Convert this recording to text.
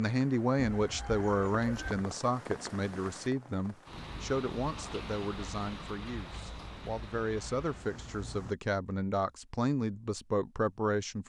The handy way in which they were arranged in the sockets made to receive them showed at once that they were designed for use, while the various other fixtures of the cabin and docks plainly bespoke preparation